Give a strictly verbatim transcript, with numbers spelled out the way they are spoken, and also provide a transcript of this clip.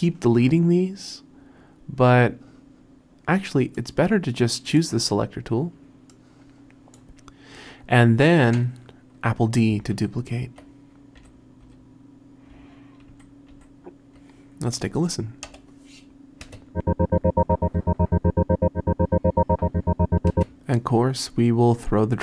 keep deleting these, but actually it's better to just choose the selector tool and then Apple D to duplicate. Let's take a listen. And of course, we will throw the